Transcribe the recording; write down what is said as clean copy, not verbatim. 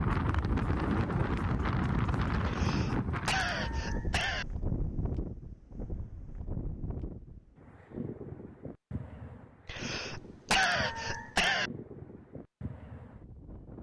(no speech)